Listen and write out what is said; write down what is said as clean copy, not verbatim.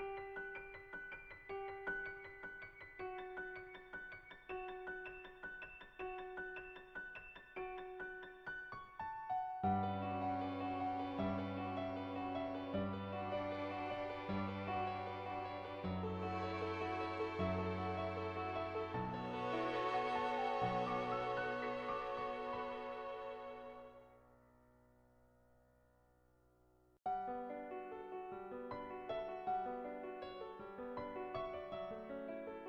(no speech)